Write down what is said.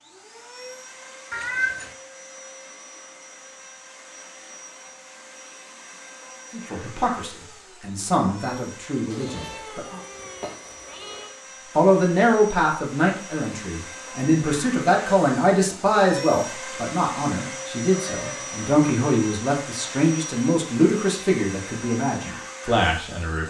For hypocrisy, and some that of true religion. But follow the narrow path of knight-errantry, and in pursuit of that calling I despise wealth, but not honor. She did so, and Don Quixote was left the strangest and most ludicrous figure that could be imagined. Flash and a